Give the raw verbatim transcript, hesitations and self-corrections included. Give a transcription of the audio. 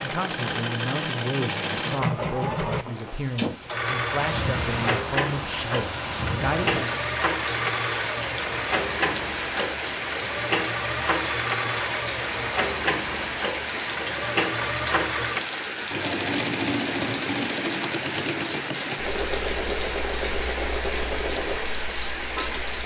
Constantly, the mounting waves of the saw of the boulder was appearing and flashed up in the foam of shale, guided by